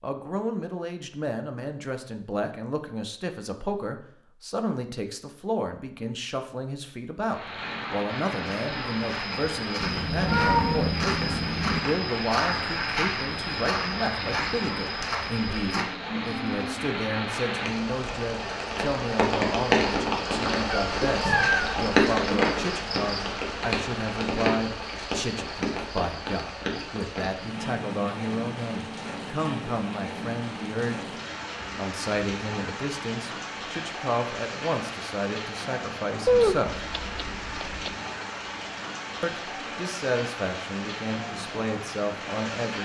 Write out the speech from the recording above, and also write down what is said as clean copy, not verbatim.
A grown middle-aged man, a man dressed in black and looking as stiff as a poker, suddenly takes the floor and begins shuffling his feet about, while another man, even though conversing with a companion on important business, will the while keep capering to right and left like a billy-goat. Indeed, if you had stood there and said to me, Nozdrev, tell me all the Chichikov you got best, your father Chichikov, I should have replied, Chichikov, by God. With that, he tackled our hero again. Come, my friend, he urged. On sighting him in the distance, Chichikov at once decided to sacrifice himself. Dissatisfaction began to display itself on every